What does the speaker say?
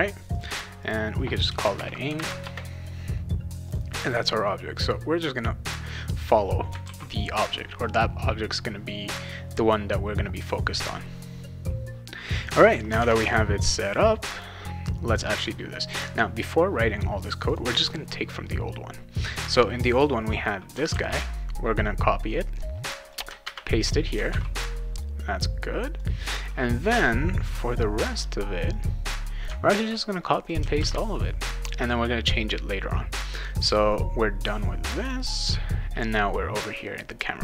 right? And we could just call that aim, and that's our object. So we're just gonna follow the object, or that object's gonna be the one that we're gonna be focused on. All right, now that we have it set up, let's actually do this. Now, before writing all this code, we're just gonna take from the old one. So in the old one, we had this guy. We're gonna copy it, paste it here. That's good. And then for the rest of it, we're actually just going to copy and paste all of it, and then we're going to change it later on. So we're done with this, and now we're over here at the camera